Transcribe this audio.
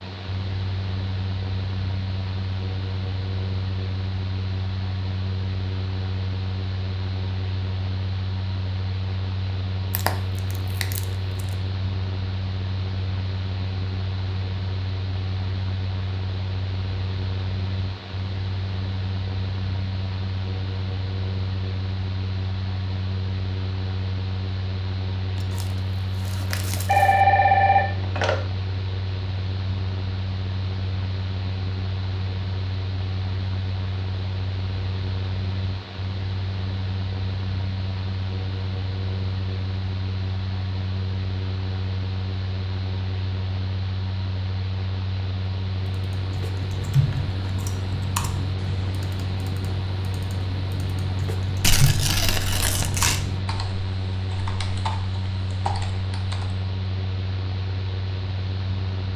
(no speech)